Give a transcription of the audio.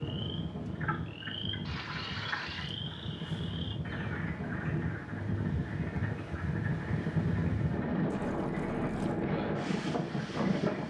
(no speech)